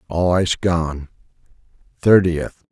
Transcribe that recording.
All ice gone. 30th.